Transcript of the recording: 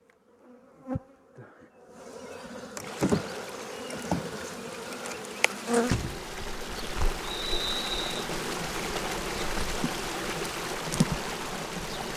(no speech)